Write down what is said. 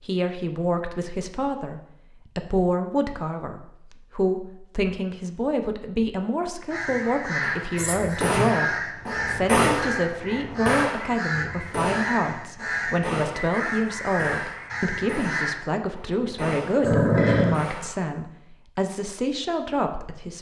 Here he worked with his father, a poor woodcarver, who, thinking his boy would be a more skillful workman if he learned to draw, sent him to the Free Royal Academy of Fine Arts when he was 12 years old. "And keeping this flag of truce very good," remarked Sam, as the seashell dropped at his